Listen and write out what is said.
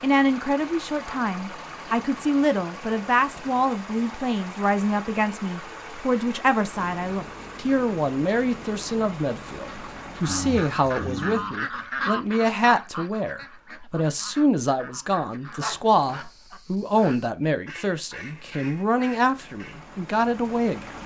In an incredibly short time, I could see little but a vast wall of blue plains rising up against me, towards whichever side I looked. Here one Mary Thurston of Medfield, who, seeing how it was with me, lent me a hat to wear. But as soon as I was gone, the squaw, who owned that Mary Thurston, came running after me and got it away again.